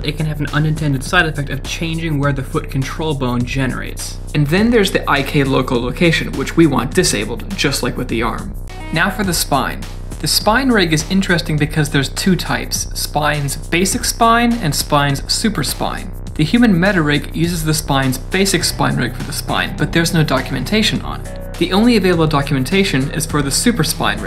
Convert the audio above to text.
it can have an unintended side effect of changing where the foot control bone generates. And then there's the IK local location, which we want disabled, just like with the arm. Now for the spine. The spine rig is interesting because there's two types, Spine's basic spine and Spine's super spine. The Human Meta Rig uses the Spine's basic spine rig for the spine, but there's no documentation on it. The only available documentation is for the super spine rig.